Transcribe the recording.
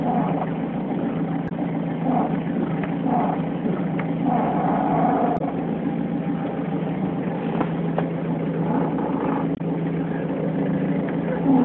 (no speech)